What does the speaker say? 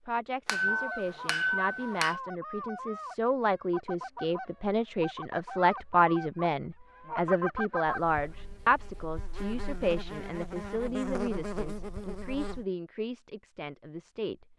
Projects of usurpation cannot be masked under pretenses so likely to escape the penetration of select bodies of men, as of the people at large. Obstacles to usurpation and the facilities of resistance increase with the increased extent of the state.